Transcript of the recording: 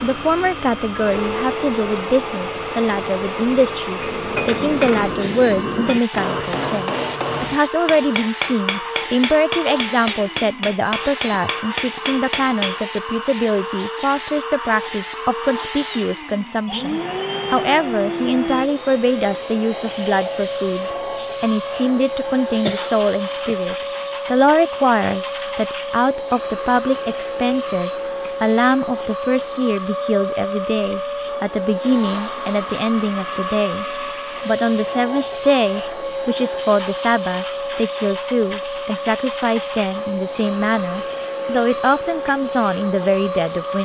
The former category have to do with business, the latter with industry, taking the latter word in the mechanical sense. As has already been seen, the imperative example set by the upper class in fixing the canons of reputability fosters the practice of conspicuous consumption. However, he entirely forbade us the use of blood for food, and esteemed it to contain the soul and spirit. The law requires that out of the public expenses a lamb of the first year be killed every day, at the beginning and at the ending of the day. But on the seventh day, which is called the Sabbath, they kill two, and sacrifice them in the same manner, though it often comes on in the very dead of winter.